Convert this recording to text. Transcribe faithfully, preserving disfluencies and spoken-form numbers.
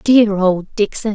Dear old Dixon.